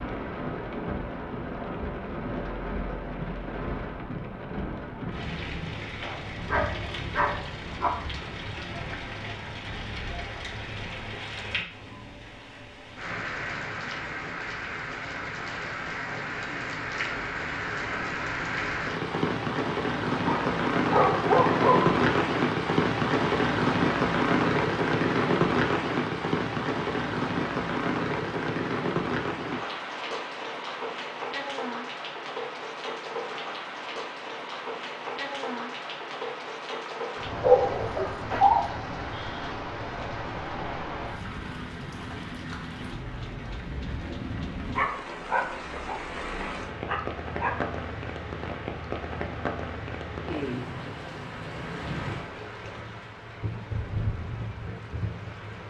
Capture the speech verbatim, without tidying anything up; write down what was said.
(no speech)